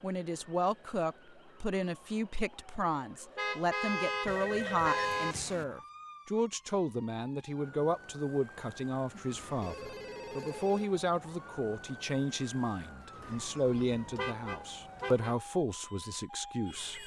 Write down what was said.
When it is well cooked, put in a few picked prawns. Let them get thoroughly hot and serve. George told the man that he would go up to the wood cutting after his father, but before he was out of the court he changed his mind and slowly entered the house. But how false was this excuse?